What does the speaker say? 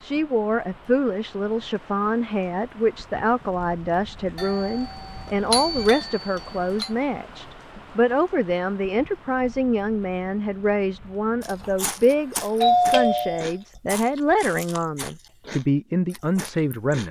She wore a foolish little chiffon hat, which the alkali dust had ruined, and all the rest of her clothes matched. But over them the enterprising young man had raised one of those big old sunshades that had lettering on them. To be in the unsaved remnant